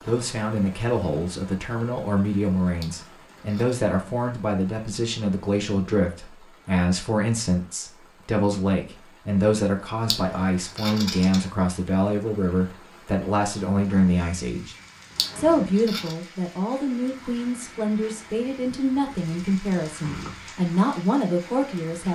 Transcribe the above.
those found in the kettle holes of the terminal or medial moraines, and those that are formed by the deposition of the glacial drift, as, for instance, Devil's Lake, and those that are caused by ice forming dams across the valley of a river that lasted only during the Ice Age. So beautiful that all the new queen's splendors faded into nothing in comparison, and not one of the courtiers had